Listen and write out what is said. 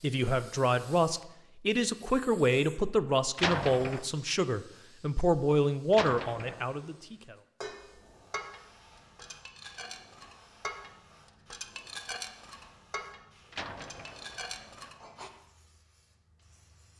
If you have dried rusk, it is a quicker way to put the rusk in a bowl with some sugar and pour boiling water on it out of the tea kettle.